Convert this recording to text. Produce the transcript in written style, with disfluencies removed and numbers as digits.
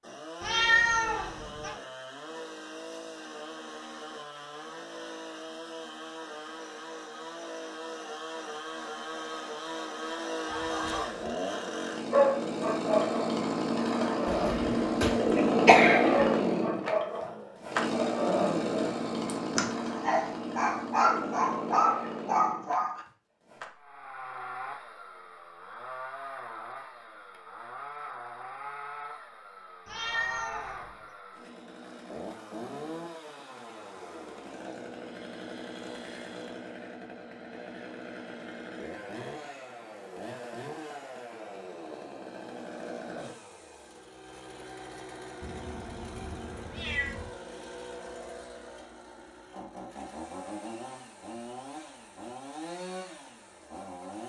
(no speech)